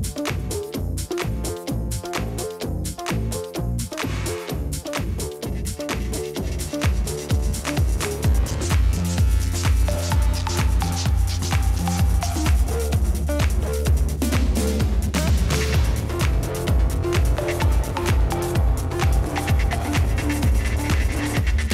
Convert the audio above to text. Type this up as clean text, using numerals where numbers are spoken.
(no speech)